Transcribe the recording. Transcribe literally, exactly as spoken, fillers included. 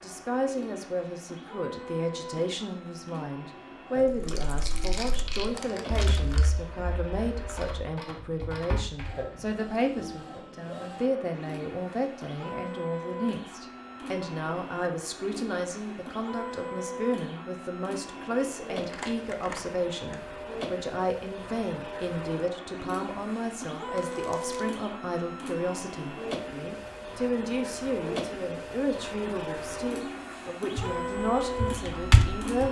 Disguising as well as he could the agitation of his mind, Waverley asked for what joyful occasion Miss McIver made such ample preparation. So the papers were put down, and there they lay all that day and all the next. And now I was scrutinising the conduct of Miss Vernon with the most close and eager observation, which I in vain endeavoured to palm on myself as the offspring of idle curiosity, to induce you to an irretrievable step of which you had not considered either